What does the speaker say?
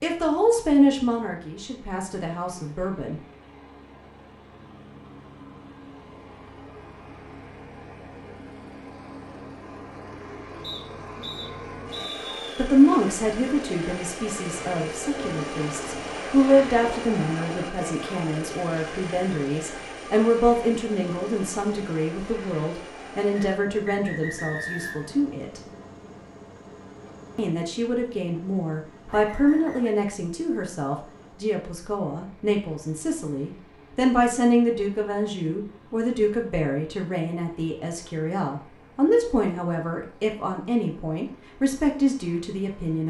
If the whole Spanish monarchy should pass to the House of Bourbon, but the monks had hitherto been a species of secular priests who lived after the manner of the present canons or prebendaries, and were both intermingled in some degree with the world and endeavored to render themselves useful to it, that she would have gained more by permanently annexing to herself Guipuscoa, Naples, and Sicily, than by sending the Duke of Anjou or the Duke of Berry to reign at the Escurial. On this point, however, if on any point, respect is due to the opinion